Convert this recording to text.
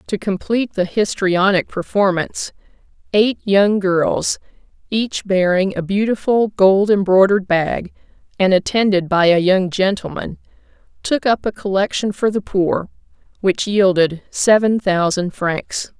To complete the histrionic performance, 8 young girls, each bearing a beautiful gold-embroidered bag and attended by a young gentleman, took up a collection for the poor, which yielded 7,000 francs.